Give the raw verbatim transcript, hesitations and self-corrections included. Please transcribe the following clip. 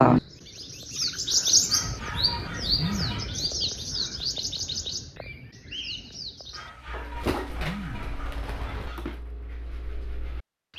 (no speech)